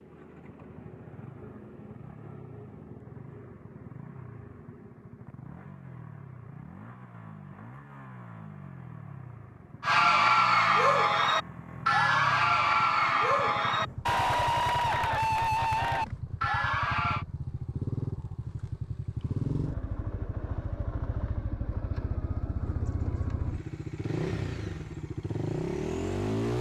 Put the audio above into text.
(no speech)